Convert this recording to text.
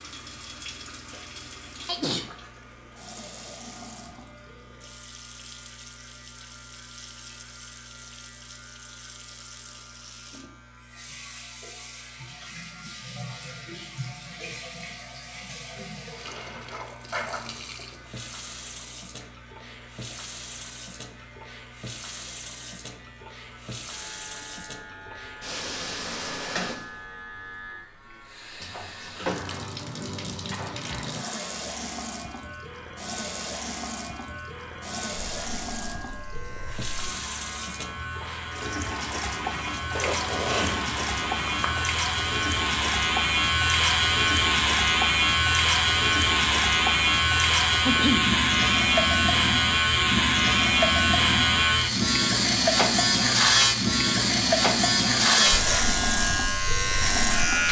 Hey.